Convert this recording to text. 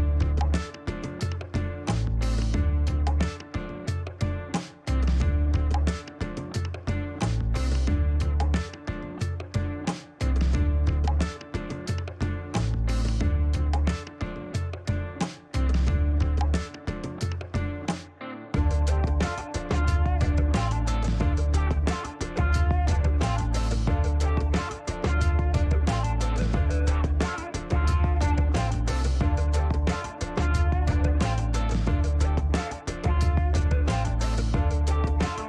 (no speech)